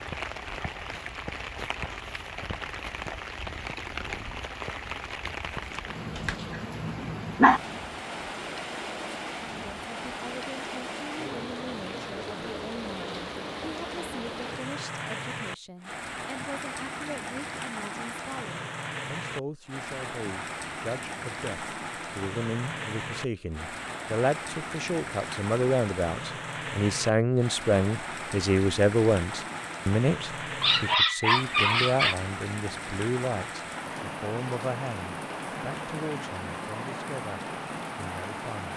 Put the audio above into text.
And was an accurate Greek and Latin scholar. Henceforth you shall be judge of death to the women of the Forsaken. The lad took the shortcuts and muddy roundabouts, and he sang and sprang as he was ever wont. In a minute he could see dimly outlined in this blue light the form of a hand, back towards him from together in no fire.